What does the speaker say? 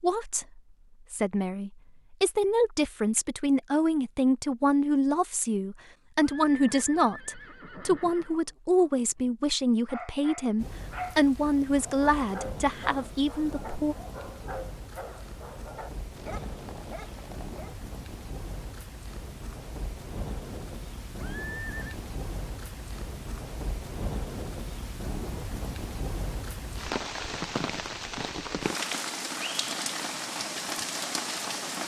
"What?" said Mary. "Is there no difference between owing a thing to one who loves you and one who does not, to one who would always be wishing you had paid him, and one who is glad to have even the poor..."